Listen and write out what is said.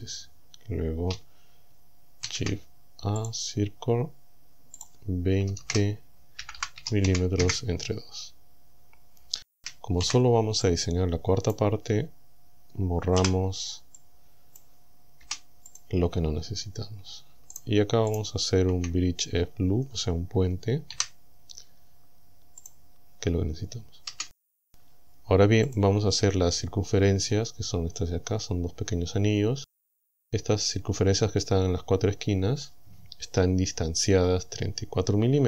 Luego Shift a Circle 20 milímetros entre 2. Como solo vamos a diseñar la cuarta parte, borramos lo que no necesitamos. Y acá vamos a hacer un bridge F loop, o sea un puente, que es lo que necesitamos. Ahora bien, vamos a hacer las circunferencias, que son estas de acá, son dos pequeños anillos. Estas circunferencias que están en las 4 esquinas están distanciadas 34 milímetros.